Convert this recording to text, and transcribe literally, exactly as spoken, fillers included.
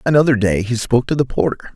Another day he spoke to the porter.